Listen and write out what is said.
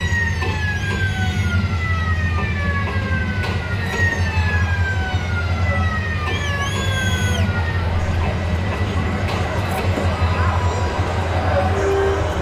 (no speech)